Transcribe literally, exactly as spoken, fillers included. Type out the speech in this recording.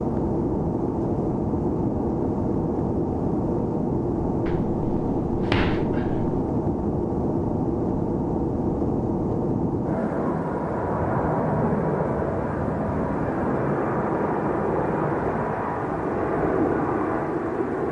(no speech)